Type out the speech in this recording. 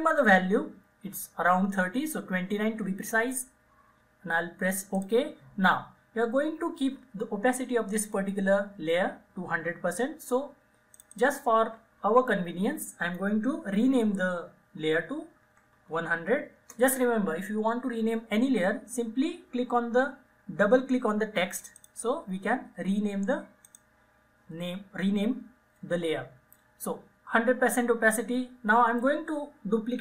The value, it's around 30, so 29 to be precise, and I'll press OK. Now we are going to keep the opacity of this particular layer to 100%. So just for our convenience, I'm going to rename the layer to 100. Just remember, if you want to rename any layer, simply double click on the text, so we can rename the layer. So 100% opacity. Now I'm going to duplicate